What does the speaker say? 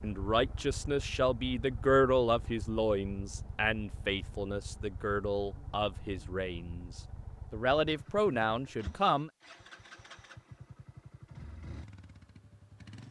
And righteousness shall be the girdle of his loins, and faithfulness the girdle of his reins. The relative pronoun should come